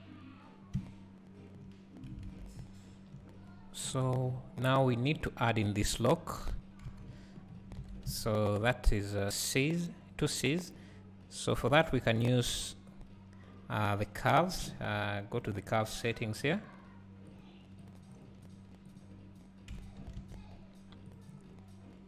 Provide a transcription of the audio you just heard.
So now we need to add in this lock. So that is two C's. So for that we can use the curves. Go to the curve settings here.